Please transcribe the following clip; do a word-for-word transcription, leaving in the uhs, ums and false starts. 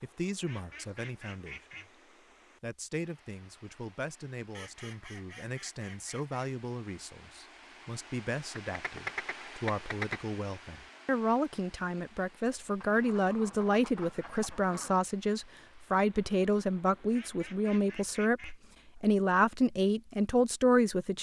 If these remarks have any foundation, that state of things which will best enable us to improve and extend so valuable a resource must be best adapted to our political welfare. A rollicking time at breakfast, for Gardy Ludd was delighted with the crisp brown sausages, fried potatoes, and buckwheats with real maple syrup, and he laughed and ate and told stories with the